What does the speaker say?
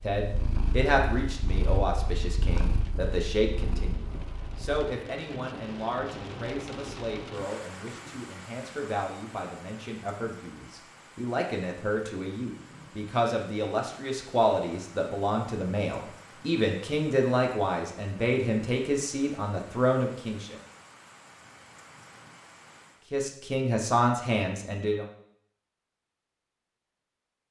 Ted, it hath reached me, O auspicious king, that the shake continued. So if anyone enlarge in praise of a slave girl and wish to enhance her value by the mention of her beauties, he likeneth her to a youth, because of the illustrious qualities that belong to the male. Even king did likewise, and bade him take his seat on the throne of kingship. Kissed King Hassan's hands and did